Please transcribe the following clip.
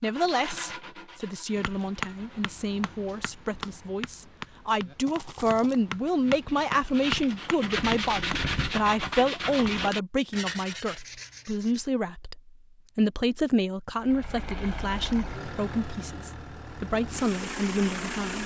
"Nevertheless," said the Sieur de la Montaigne, in the same hoarse, breathless voice, "I do affirm, and will make my affirmation good with my body, that I fell only by the breaking of my girth. It was loosely wrapped." In the plates of mail Cotton reflected in flashing broken pieces the bright sunlight and the window behind.